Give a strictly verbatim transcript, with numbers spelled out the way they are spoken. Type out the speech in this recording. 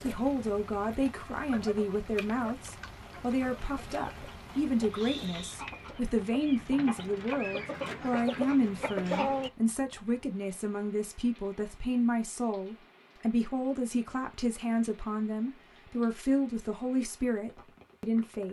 Behold, O God, they cry unto thee with their mouths, while they are puffed up, even to greatness, with the vain things of the world. For I am infirm, and such wickedness among this people doth pain my soul. And behold, as he clapped his hands upon them, they were filled with the Holy Spirit, in faith.